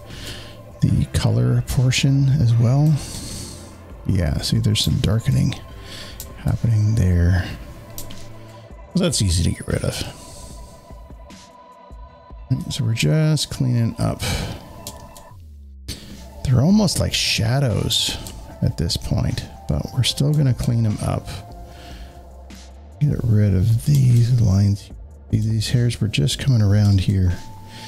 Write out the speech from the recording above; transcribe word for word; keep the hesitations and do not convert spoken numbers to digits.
the color portion as well. Yeah, see, there's some darkening happening there. Well, that's easy to get rid of. So we're just cleaning up. They're almost like shadows at this point, but we're still going to clean them up. Get rid of these lines. These hairs were just coming around here.